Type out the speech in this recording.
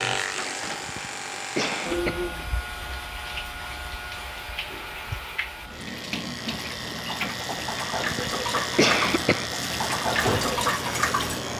(no speech)